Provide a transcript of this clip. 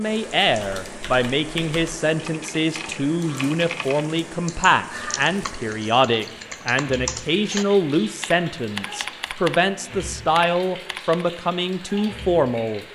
may err by making his sentences too uniformly compact and periodic, and an occasional loose sentence prevents the style from becoming too formal